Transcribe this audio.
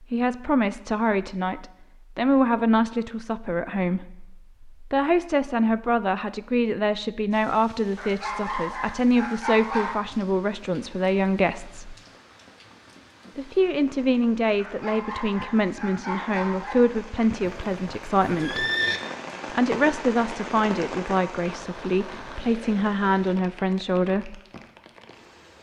He has promised to hurry tonight, then we will have a nice little supper at home." The hostess and her brother had agreed that there should be no after-the-theatre suppers at any of the so-called fashionable restaurants for their young guests. The few intervening days that lay between commencement and home were filled with plenty of pleasant excitement. "And it rests with us to find it," replied Grace softly, placing her hand on her friend's shoulder.